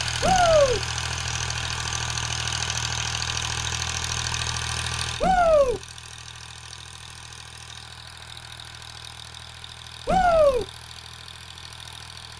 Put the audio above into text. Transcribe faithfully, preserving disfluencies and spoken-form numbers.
Woo! Woo! Woo!